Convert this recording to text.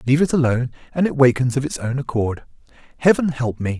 Leave it alone, and it wakens of its own accord. Heaven help me!